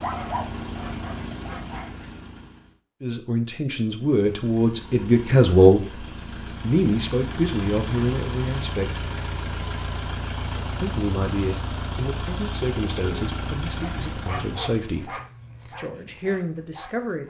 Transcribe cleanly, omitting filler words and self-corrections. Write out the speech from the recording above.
Or intentions were towards Edgar Caswell. Mimi spoke bitterly of her in every aspect. Thankfully, my dear, in the present circumstances, publicity is a matter of safety. George, hearing the discovery